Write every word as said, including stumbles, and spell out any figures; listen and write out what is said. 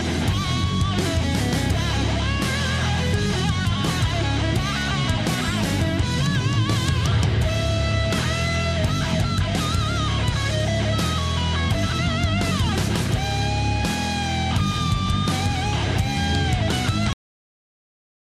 (no speech)